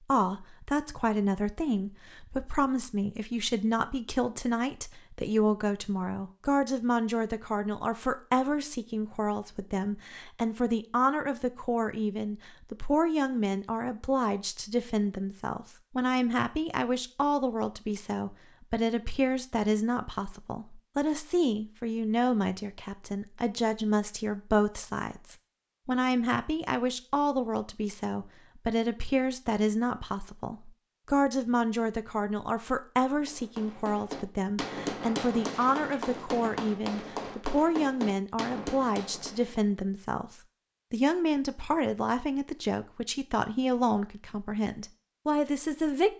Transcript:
"Ah, that's quite another thing. But promise me, if you should not be killed tonight, that you will go tomorrow. Guards of Monsieur the Cardinal are forever seeking quarrels with them, and for the honor of the corps even, the poor young men are obliged to defend themselves. When I am happy, I wish all the world to be so, but it appears that is not possible. Let us see, for you know, my dear Captain, a judge must hear both sides. When I am happy, I wish all the world to be so, but it appears that is not possible. Guards of Monsieur the Cardinal are forever seeking quarrels with them, and for the honor of the corps even, the poor young men are obliged to defend themselves." The young man departed, laughing at the joke, which he thought he alone could comprehend. "Why, this is a victory!"